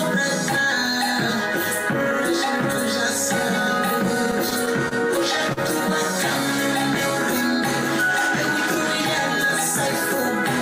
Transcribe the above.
(no speech)